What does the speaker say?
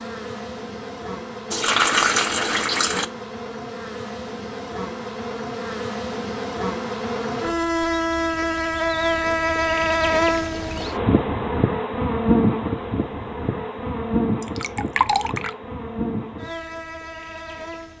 (no speech)